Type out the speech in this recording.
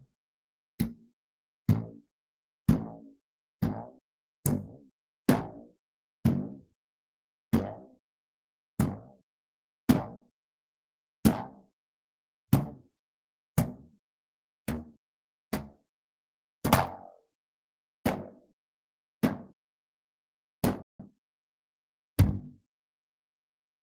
(no speech)